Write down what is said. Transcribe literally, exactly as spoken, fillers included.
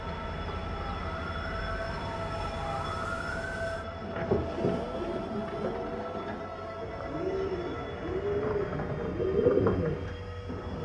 (no speech)